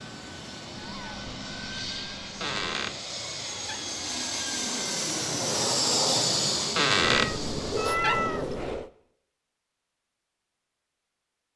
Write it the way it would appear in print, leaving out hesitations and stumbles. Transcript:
(no speech)